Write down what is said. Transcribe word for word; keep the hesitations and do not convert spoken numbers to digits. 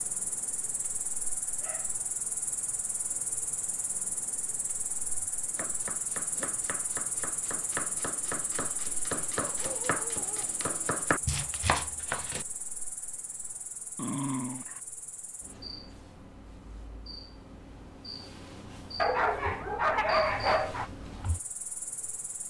(no speech)